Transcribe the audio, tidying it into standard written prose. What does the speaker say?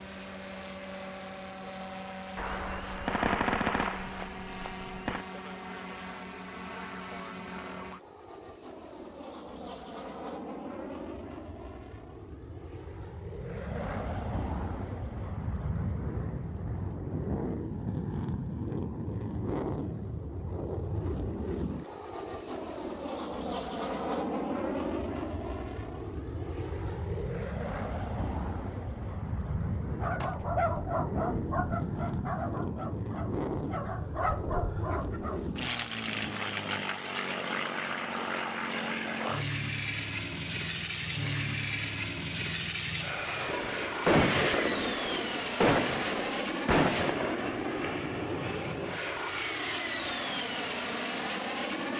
(no speech)